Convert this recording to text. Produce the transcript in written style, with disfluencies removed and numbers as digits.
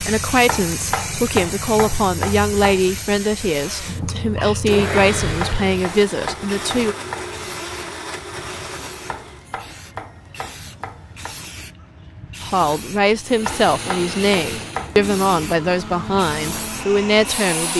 An acquaintance took him to call upon a young lady friend of his to whom Elsie Grayson was paying a visit, and the two raised himself on his knee, driven on by those behind, who in their turn would be